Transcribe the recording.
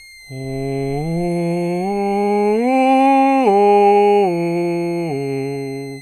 (no speech)